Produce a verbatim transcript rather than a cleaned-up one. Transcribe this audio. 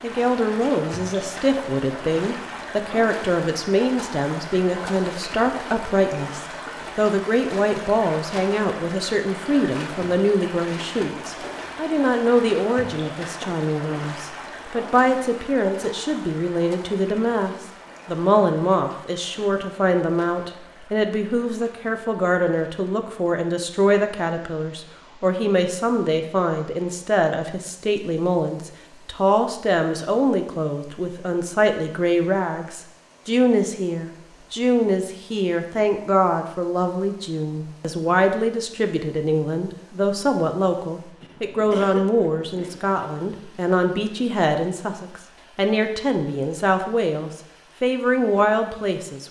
The elder rose is a stiff-wooded thing, the character of its main stems being a kind of stark uprightness, though the great white balls hang out with a certain freedom from the newly grown shoots. I do not know the origin of this charming rose, but by its appearance it should be related to the damask. The mullein moth is sure to find them out, and it behooves the careful gardener to look for and destroy the caterpillars, or he may some day find, instead of his stately mulleins, tall stems only clothed with unsightly gray rags. June is here. June is here. Thank God for lovely June. It is widely distributed in England, though somewhat local. It grows on moors in Scotland, and on Beachy Head in Sussex, and near Tenby in South Wales, favoring wild places